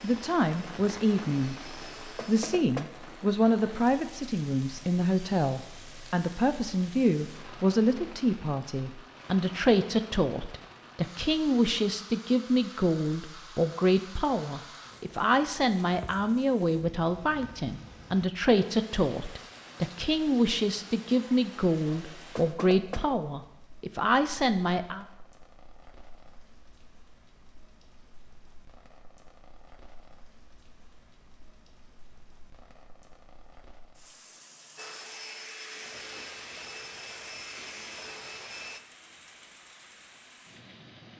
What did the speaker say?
The time was evening. The scene was one of the private sitting rooms in the hotel, and the purpose in view was a little tea party. And the traitor thought, "The king wishes to give me gold or great power if I send my army away without fighting." And the traitor thought, "The king wishes to give me gold or great power if I send my army."